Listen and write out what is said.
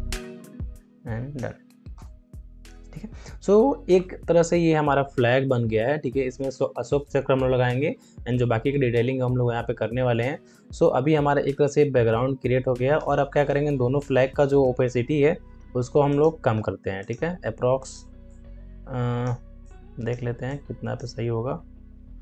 And done. ठीक है, सो एक तरह से ये हमारा फ्लैग बन गया है। ठीक है, इसमें अशोक चक्र हम लोग लगाएंगे एंड जो बाकी की डिटेलिंग हम लोग यहाँ पे करने वाले हैं। सो अभी हमारा एक तरह से बैकग्राउंड क्रिएट हो गया और अब क्या करेंगे, दोनों फ्लैग का जो ओपेसिटी है उसको हम लोग कम करते हैं। ठीक है, अप्रॉक्स देख लेते हैं कितना पे सही होगा।